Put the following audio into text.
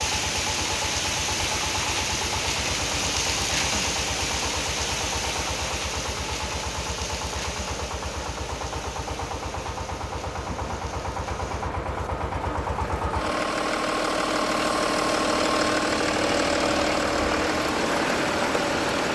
(no speech)